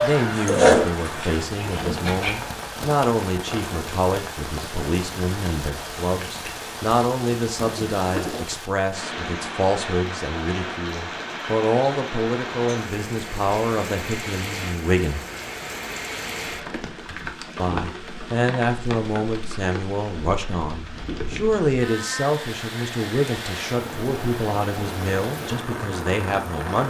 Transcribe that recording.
They knew what they were facing at this moment. Not only Chief McCulloch with his policemen and their clubs, not only the subsidized Express with its falsehoods and ridicule, but all the political and business power of the Hickmans and Wiggin. And after a moment Samuel rushed on. Surely it is selfish of Mr. Wiggin to shut poor people out of his mill just because they have no money.